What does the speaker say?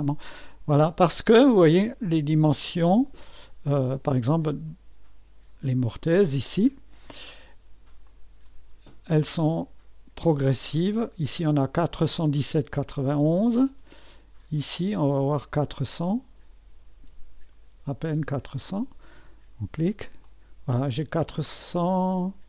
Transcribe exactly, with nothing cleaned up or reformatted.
Voilà, parce que vous voyez les dimensions, euh, par exemple les mortaises ici, elles sont progressives. Ici on a quatre cent dix-sept virgule quatre-vingt-onze, ici on va voir quatre cents, à peine quatre cents, on clique, voilà, j'ai quatre cents